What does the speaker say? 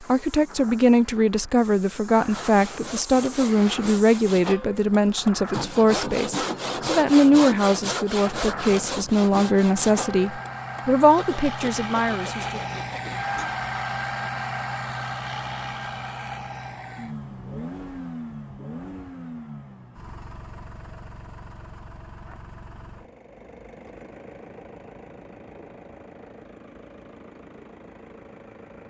Architects are beginning to rediscover the forgotten fact that the stud of a room should be regulated by the dimensions of its floor space, so that in the newer houses the dwarf bookcase is no longer a necessity. But of all the pictures admirers who stood...